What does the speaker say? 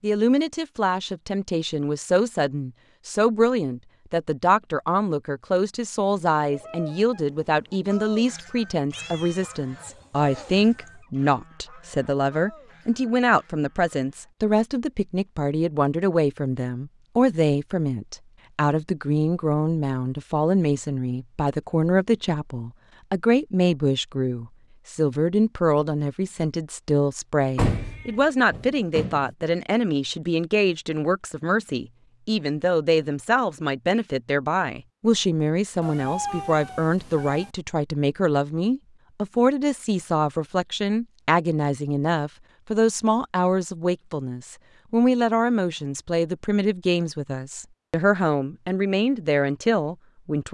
The illuminative flash of temptation was so sudden, so brilliant, that the doctor onlooker closed his soul's eyes and yielded without even the least pretense of resistance. "I think not," said the lover, and he went out from the presence. The rest of the picnic party had wandered away from them, or they from it. Out of the green-grown mound of fallen masonry, by the corner of the chapel, a great maybush grew, silvered and pearled on every scented still spray. It was not fitting, they thought, that an enemy should be engaged in works of mercy, even though they themselves might benefit thereby. "Will she marry someone else before I've earned the right to try to make her love me?" afforded a seesaw of reflection, agonizing enough for those small hours of wakefulness when we let our emotions play the primitive games with us. To her home, and remained there until, when